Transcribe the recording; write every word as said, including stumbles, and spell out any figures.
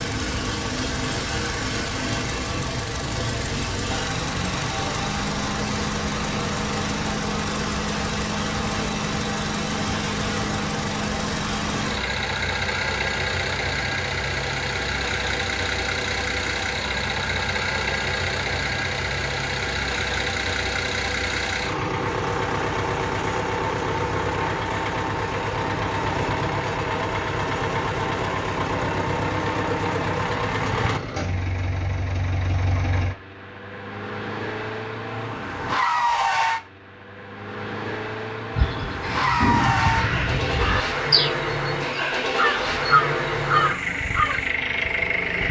(no speech)